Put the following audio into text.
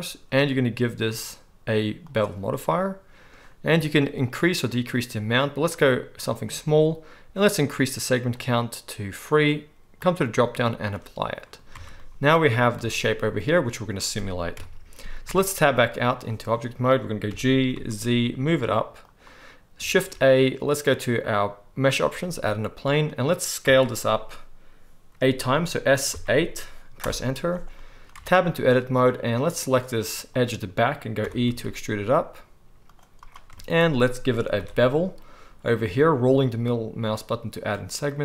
and you're going to give this a bevel modifier, and you can increase or decrease the amount, but let's go something small, and let's increase the segment count to 3, come to the drop down and apply it. Now we have this shape over here, which we're going to simulate. So let's tab back out into object mode. We're going to go G, Z, move it up, Shift A, let's go to our mesh options, add in a plane, and let's scale this up 8 times, so S8, press enter, tab into edit mode, and let's select this edge at the back and go E to extrude it up. And let's give it a bevel over here, rolling the middle mouse button to add in segment.